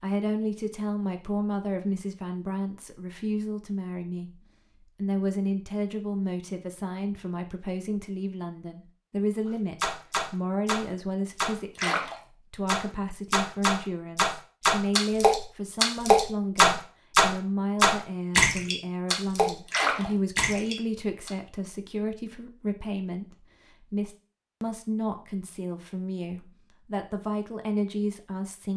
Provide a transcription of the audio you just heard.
I had only to tell my poor mother of Mrs. Van Brandt's refusal to marry me, and there was an intelligible motive assigned for my proposing to leave London. There is a limit, morally as well as physically, to our capacity for endurance. She may live for some months longer in a milder air than the air of London, and he was gravely to accept as security for repayment. Miss must not conceal from you that the vital energies are sinking